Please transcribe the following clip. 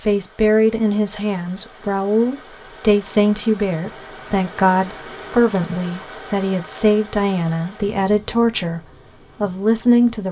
face buried in his hands, Raoul de Saint-Hubert thanked God fervently that he had saved Diana the added torture of listening to the